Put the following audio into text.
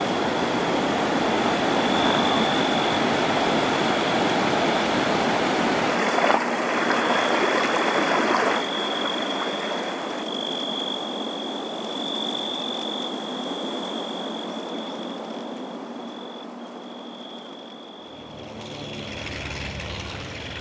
(no speech)